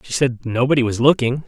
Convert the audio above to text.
She said nobody was looking.